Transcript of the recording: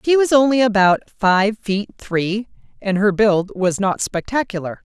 He was only about 5'3", and her build was not spectacular.